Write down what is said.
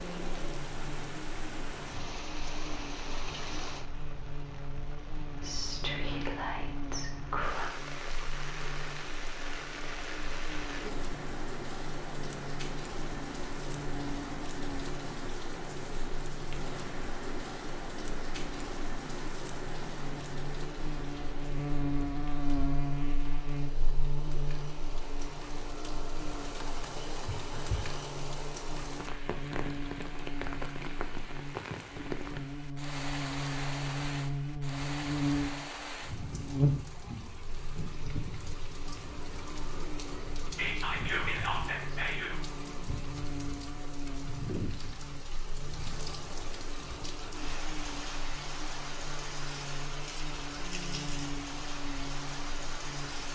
Streetlight crumble.